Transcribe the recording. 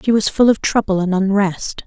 He was full of trouble and unrest.